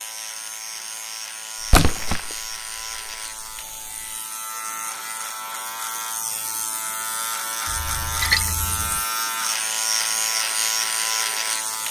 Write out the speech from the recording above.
(no speech)